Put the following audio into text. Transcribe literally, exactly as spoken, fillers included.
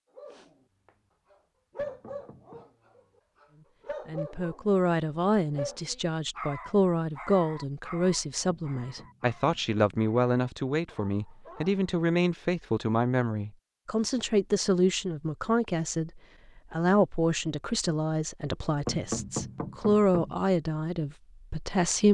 And perchloride of iron is discharged by chloride of gold and corrosive sublimate. I thought she loved me well enough to wait for me, and even to remain faithful to my memory. Concentrate the solution of meconic acid, allow a portion to crystallize, and apply tests. Chloroiodide of potassium